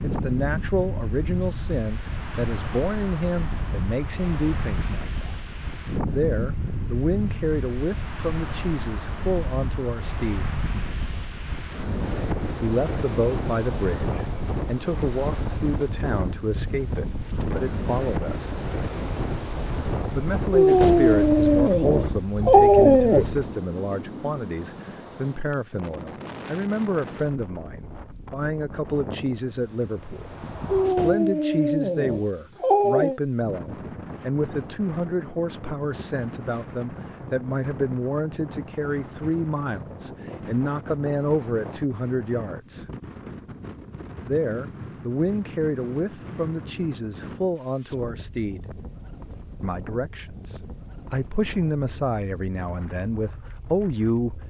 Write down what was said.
It's the natural, original sin that is born in him that makes him do things like that. There, the wind carried a whiff from the cheeses full onto our steed. We left the boat by the bridge, and took a walk through the town to escape it, but it followed us. The methylated spirit is more wholesome when taken into the system in large quantities than paraffin oil. I remember a friend of mine buying a couple of cheeses at Liverpool. Splendid cheeses they were, ripe and mellow, and with a 200 horsepower scent about them that might have been warranted to carry 3 miles and knock a man over at 200 yards. There, the wind carried a whiff from the cheeses full onto our steed. My directions. I pushing them aside every now and then with, "Oh, you!"